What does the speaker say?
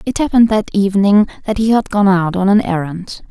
It happened that evening that he had gone out on an errand.